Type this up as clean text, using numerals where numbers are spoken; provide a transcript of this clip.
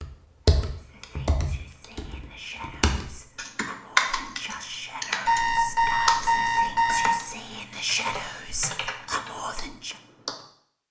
(no speech)